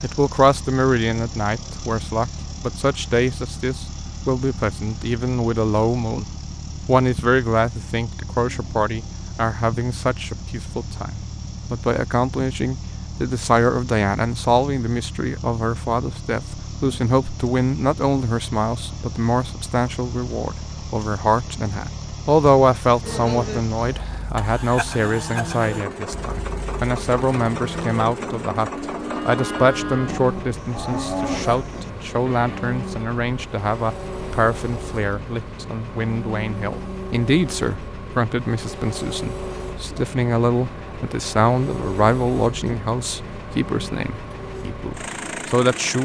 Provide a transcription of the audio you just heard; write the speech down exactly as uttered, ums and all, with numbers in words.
It will cross the meridian at night, worse luck, but such days as this will be pleasant even with a low moon. One is very glad to think the Crosier party are having such a peaceful time. But by accomplishing the desire of Diana and solving the mystery of her father's death, Lucien hoped to win not only her smiles, but the more substantial reward of her heart and hand. Although I felt somewhat annoyed, I had no serious anxiety at this time. When several members came out of the hut, I dispatched them short distances to shout, show lanterns, and arranged to have a paraffin flare lit on Windwain Hill. "Indeed, sir," grunted Missus Bensusan, stiffening a little at the sound of a rival lodging-house keeper's name. So that Shu